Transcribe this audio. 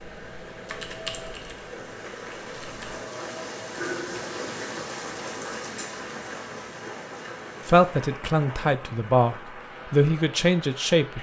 felt that it clung tight to the bark, though he could change its shape